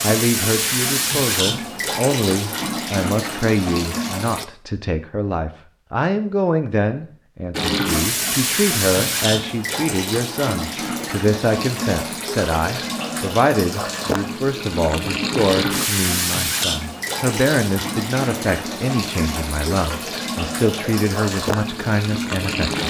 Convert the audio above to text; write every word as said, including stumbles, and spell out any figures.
I leave her to your disposal, only I must pray you not to take her life." "I am going, then," answered she, "to treat her as she treated your son." "To this I consent," said I, "provided you first of all restore me my son." Her barrenness did not affect any change in my love. I still treated her with much kindness and affection.